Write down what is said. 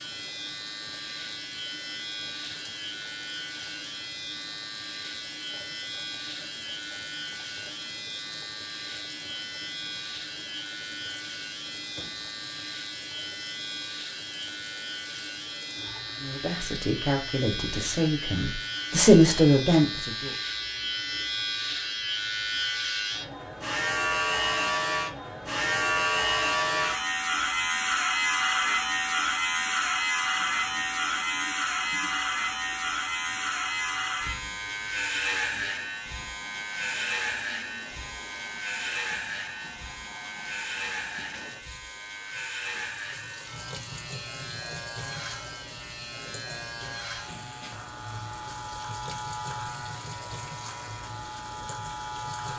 An audacity calculated to save him. The sinister event that had brought...